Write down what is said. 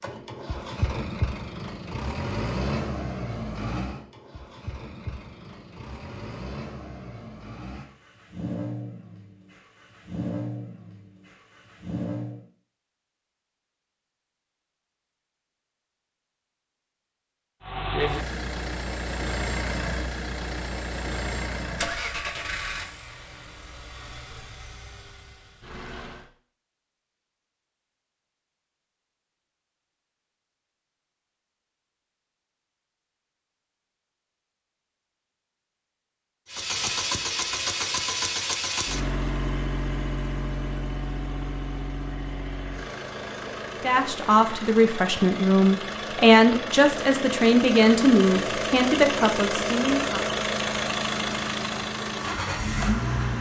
Yes. Dashed off to the refreshment room, and just as the train began to move, handed a cup of steaming coffee.